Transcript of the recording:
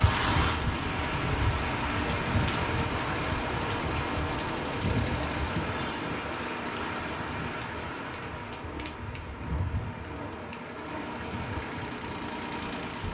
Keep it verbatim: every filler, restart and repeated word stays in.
(no speech)